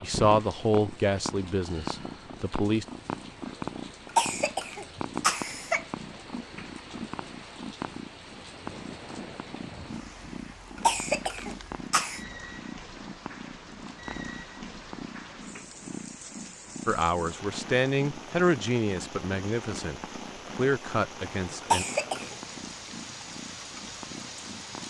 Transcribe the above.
He saw the whole ghastly business. The police... for hours were standing, heterogeneous but magnificent, clear-cut against an...